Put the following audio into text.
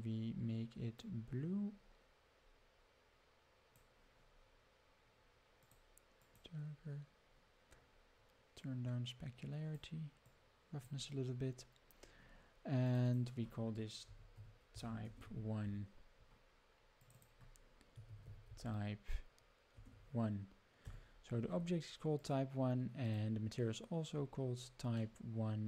we make it blue. Darker. Turn down specularity, roughness a little bit, and we call this type 1. Type 1. So the object is called type 1 and the material is also called type 1.